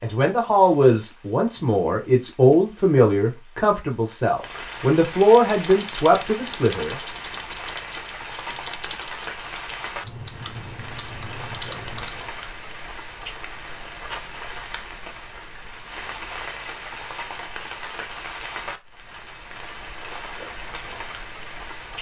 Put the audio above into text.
And when the hall was once more its old, familiar, comfortable self, when the floor had been swept to the sliver,